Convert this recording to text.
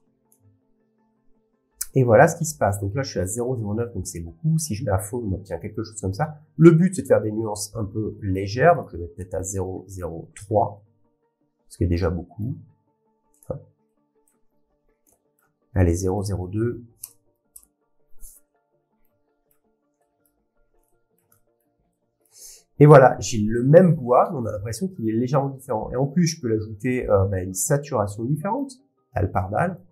Et voilà ce qui se passe. Donc là, je suis à 0,09, donc c'est beaucoup. Si je mets à fond, on obtient quelque chose comme ça. Le but, c'est de faire des nuances un peu légères. Donc je vais mettre peut-être à 0,03, ce qui est déjà beaucoup. Allez, 0,02. Et voilà, j'ai le même bois, mais on a l'impression qu'il est légèrement différent. Et en plus, je peux l'ajouter une saturation différente, dalle par dalle.